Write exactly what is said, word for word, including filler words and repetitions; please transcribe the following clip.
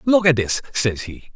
"Look at this," says he.